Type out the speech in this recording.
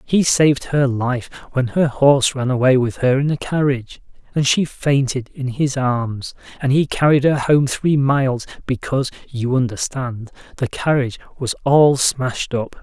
He saved her life when her horse ran away with her in a carriage, and she fainted in his arms, and he carried her home 3 miles because, you understand, the carriage was all smashed up.